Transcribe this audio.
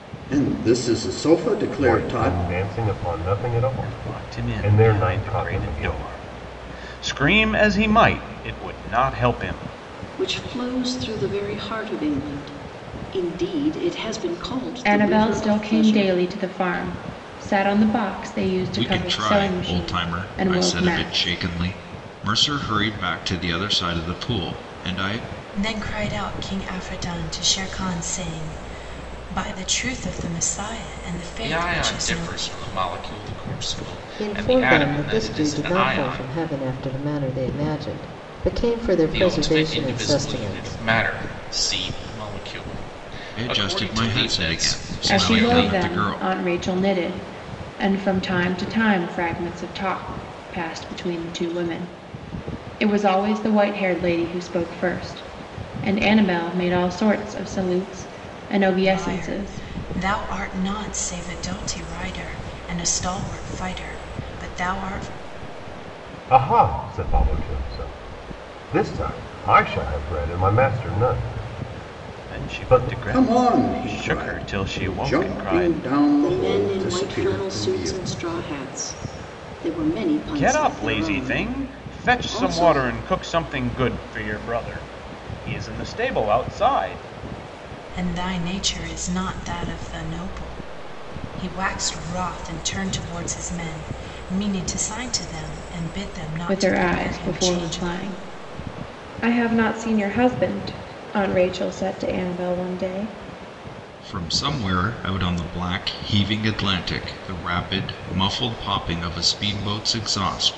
And this is a sofa, declared Todd. Dancing upon nothing at all. Locked him in. And their night grated door. Scream as he might, it would not help him. Which flows through the very heart of England. Indeed, it has been called. Annabelle still came daily to the farm, sat on the box they used to cover the sewing machine. Old-timer, I said a bit shakenly. Mercer hurried back to the other side of the pool, and then cried out King Afridun to Shere Khan, saying, "By the truth of the Messiah and the faith which is differs from the molecule, the corpuscle, and the atom, that this dew did not fall from heaven after the manner they imagined, but came for their preservation and sustenance. Matter, seed, molecule. I adjusted my headset again, as she wove them, Aunt Rachel knitted, and from time to time fragments of talk passed between the two women. It was always the white-haired lady who spoke first, and Annabelle made all sorts of salutes and obeisances. Thou art not save a doughty rider and a stalwart fighter, but thou art... Aha, said Pablo to himself. This time I shall have bread and my master none. Then she put to ground. Come on, he shook her till she awoke and cried. Down the men in white flannel suits and straw hats. There were many pints. Get up, lazy thing. Fetch some water and cook something good for your brother. He is in the stable outside. And thy nature is not that of the noble. He waxed wroth and turned towards his men, meaning to sign to them and bid them not with to their eyes before replying. I have not seen your husband, Aunt Rachel said to Annabelle one day. From somewhere out on the black, heaving Atlantic, the rapid, muffled popping of a speedboat's exhaust